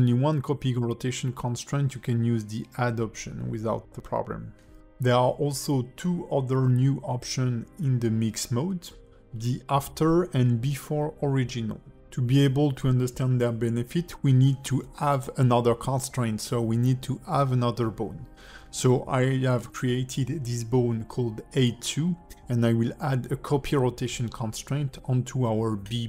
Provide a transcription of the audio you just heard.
Only one copy rotation constraint, you can use the add option without the problem. There are also two other new options in the mix mode, the after and before original. To be able to understand their benefit, we need to have another constraint, so we need to have another bone. So I have created this bone called A2, and I will add a copy rotation constraint onto our B